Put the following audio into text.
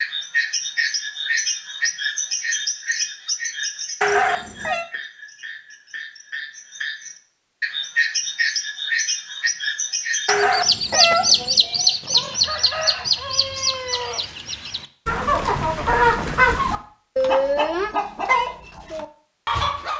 (no speech)